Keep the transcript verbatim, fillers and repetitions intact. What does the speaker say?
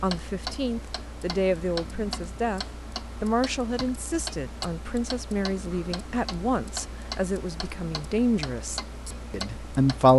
On the fifteenth, the day of the old prince's death, the Marshal had insisted on Princess Mary's leaving at once, as it was becoming dangerous. And followed